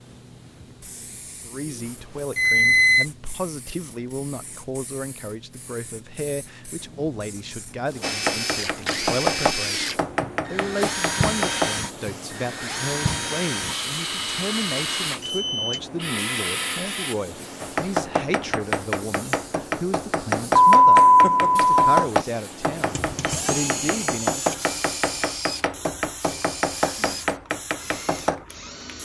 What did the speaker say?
greasy toilet cream and positively will not cause or encourage the growth of hair, which all ladies should guard against when selecting toilet preparation. They related wonderful anecdotes about the Earl's rage and his determination not to acknowledge the new Lord Fauntleroy, and his hatred of the woman who was the claimant's mother. Mr. Carter was out of town, but indeed been out